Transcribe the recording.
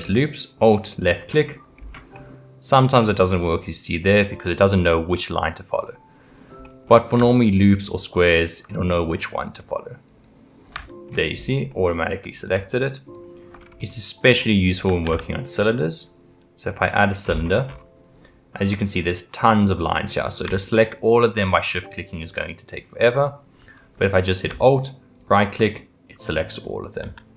loops, Alt left click. Sometimes it doesn't work, you see there, because it doesn't know which line to follow. But for normally loops or squares, it'll know which one to follow. There you see, automatically selected it. It's especially useful when working on cylinders. So if I add a cylinder, as you can see, there's tons of lines here. So to select all of them by shift clicking is going to take forever. But if I just hit Alt, right click, it selects all of them.